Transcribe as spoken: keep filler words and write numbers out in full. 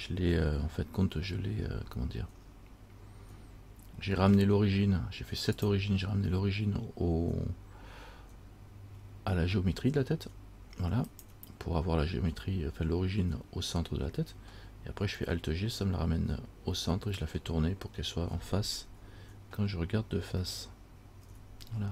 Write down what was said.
Je l'ai, euh, en fait, compte, je l'ai, euh, comment dire, j'ai ramené l'origine, j'ai fait cette origine, j'ai ramené l'origine au à la géométrie de la tête, voilà, pour avoir la géométrie, enfin l'origine au centre de la tête, et après je fais Alt G, ça me la ramène au centre et je la fais tourner pour qu'elle soit en face quand je regarde de face. Voilà.